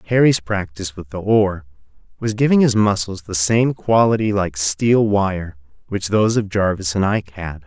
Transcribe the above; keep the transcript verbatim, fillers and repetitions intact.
Harry's practice with the oar was giving his muscles the same quality like steel wire which those of Jarvis and Ike had.